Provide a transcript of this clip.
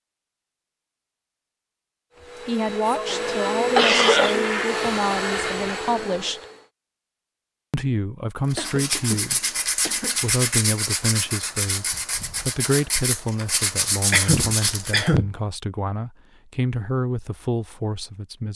He had watched till all the necessary legal formalities had been accomplished. To you, I've come straight to you, without being able to finish his phrase. But the great pitifulness of that long and tormented death in Costaguana came to her with the full force of its misery.